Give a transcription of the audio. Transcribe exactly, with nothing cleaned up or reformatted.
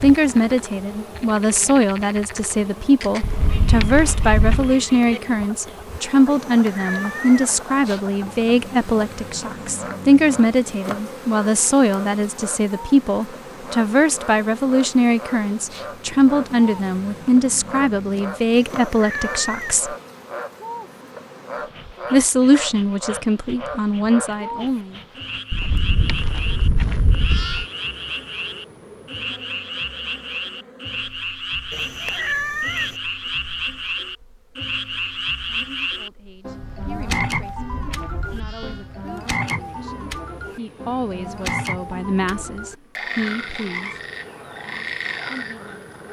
Thinkers meditated, while the soil, that is to say the people, traversed by revolutionary currents, trembled under them with indescribably vague epileptic shocks. Thinkers meditated, while the soil, that is to say the people, traversed by revolutionary currents, trembled under them with indescribably vague epileptic shocks. This solution, which is complete on one side only, he always was so by the masses. He pleased.